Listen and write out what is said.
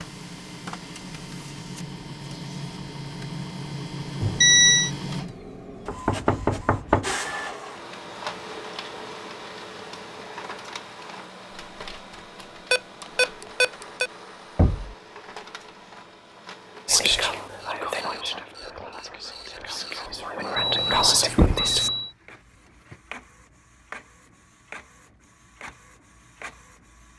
(no speech)